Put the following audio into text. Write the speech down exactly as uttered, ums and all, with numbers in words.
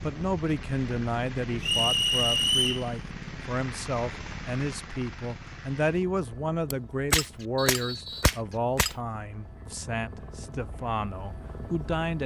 But nobody can deny that he fought for a free life for himself and his people, and that he was one of the greatest warriors of all time, Sant Stefano, who died